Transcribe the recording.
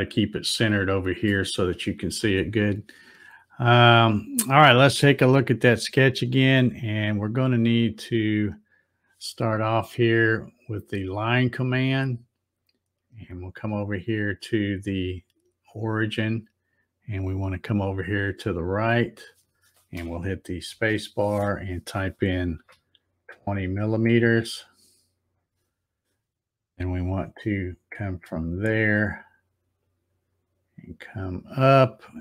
I keep it centered over here so that you can see it good. All right, let's take a look at that sketch again, and we're going to need to start off here with the line command, and we'll come over here to the origin, and we want to come over here to the right, and we'll hit the space bar and type in 20 millimeters. And we want to come from there and come up.